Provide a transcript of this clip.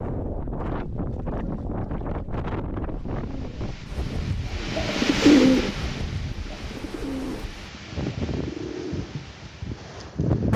(no speech)